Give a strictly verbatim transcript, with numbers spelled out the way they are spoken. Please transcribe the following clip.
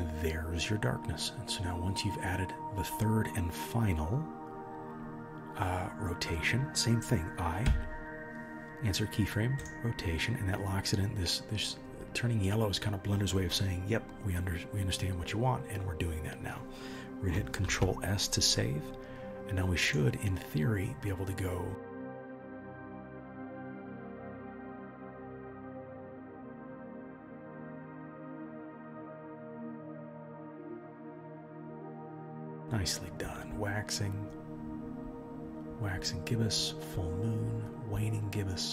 there's your darkness. And so now once you've added the third and final uh, rotation, same thing, I, answer keyframe, rotation, and that locks it in. This this turning yellow is kind of Blender's way of saying, yep, we, under, we understand what you want, and we're doing that now. We're going to hit Control S to save, and now we should, in theory, be able to go nicely done. Waxing, waxing gibbous, full moon, waning gibbous,